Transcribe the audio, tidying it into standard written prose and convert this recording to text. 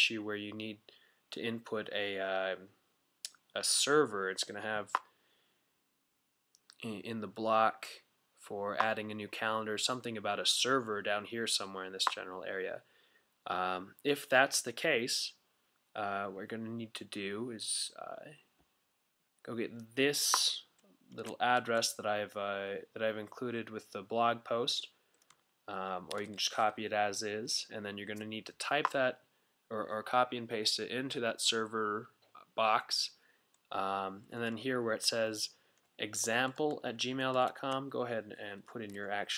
issue where you need to input a server. It's going to have in the block for adding a new calendar something about a server down here somewhere in this general area. If that's the case, what we're going to need to do is go get this little address that I've included with the blog post, or you can just copy it as is, and then you're going to need to type that or copy and paste it into that server box, and then here where it says example@gmail.com, go ahead and put in your actual